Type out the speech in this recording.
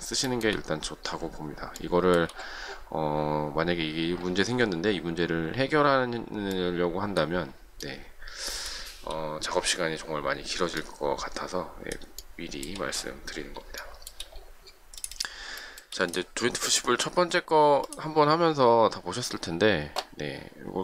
쓰시는 게 일단 좋다고 봅니다. 이거를 만약에 이 문제 생겼는데 이 문제를 해결하려고 한다면 작업 시간이 정말 많이 길어질 것 같아서 미리 말씀드리는 겁니다. 자, 이제 조인트 푸시볼 첫 번째 거 한번 하면서 다 보셨을 텐데, 이거